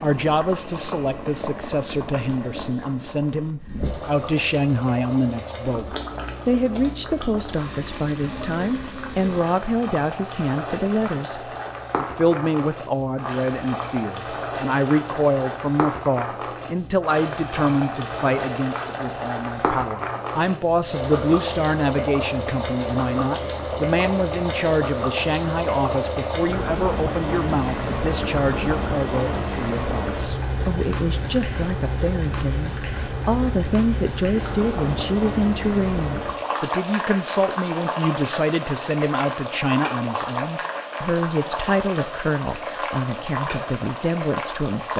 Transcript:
Our job is to select the successor to Henderson and send him out to Shanghai on the next boat. They had reached the post office by this time, and Rob held out his hand for the letters. It filled me with awe, dread, and fear, and I recoiled from the thought until I determined to fight against it with all my power. "I'm boss of the Blue Star Navigation Company, am I not? The man was in charge of the Shanghai office before you ever opened your mouth to discharge your cargo of free advice." Oh, it was just like a fairy tale. All the things that Joyce did when she was in Touraine. But did you consult me when you decided to send him out to China on his own? His title of colonel, on account of the resemblance to himself.